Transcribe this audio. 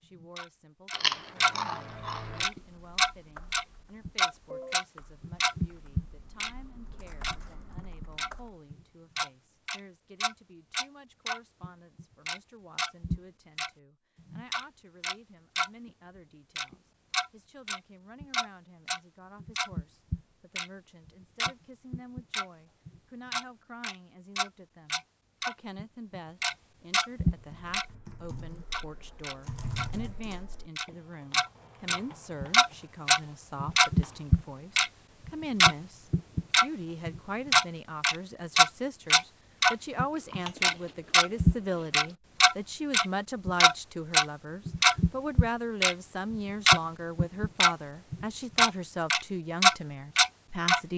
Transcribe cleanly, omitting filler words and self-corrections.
She wore a simple calico gown, neat and well-fitting, and her face bore traces of much beauty that time and care had been unable wholly to efface. "There is getting to be too much correspondence for Mr. Watson to attend to, and I ought to relieve him of many other details." His children came running around him as he got off his horse, but the merchant, instead of kissing them with joy, could not help crying as he looked at them. So Kenneth and Beth entered at the half-open porch door and advanced into the room. "Come in, sir," she called in a soft but distinct voice. "Come in, miss." Judy had quite as many offers as her sisters, but she always answered with the greatest civility that she was much obliged to her lovers, but would rather live some years longer with her father, as she thought herself too young to marry.